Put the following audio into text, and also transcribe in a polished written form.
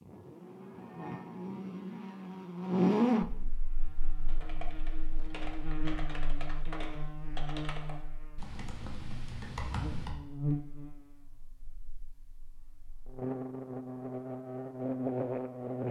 (no speech)